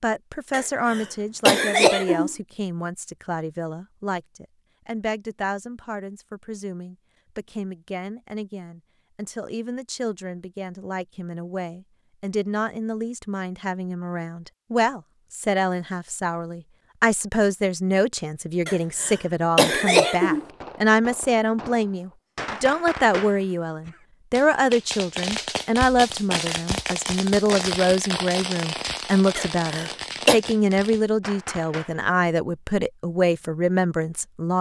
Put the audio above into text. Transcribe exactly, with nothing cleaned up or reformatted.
But Professor Armitage, like everybody else who came once to Cloudy Villa, liked it, and begged a thousand pardons for presuming, but came again and again, until even the children began to like him in a way, and did not in the least mind having him around. "Well," said Ellen half sourly, "I suppose there's no chance of your getting sick of it all and coming back, and I must say I don't blame you. Don't let that worry you, Ellen. There are other children, and I love to mother them," as in the middle of the rose and gray room, and looked about her, taking in every little detail with an eye that would put it away for remembrance long